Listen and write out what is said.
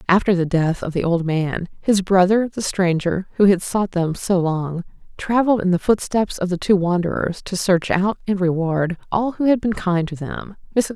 After the death of the old man, his brother, the stranger, who had sought them so long, traveled in the footsteps of the two wanderers to search out and reward all who had been kind to them.